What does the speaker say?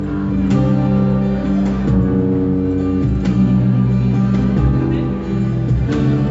(no speech)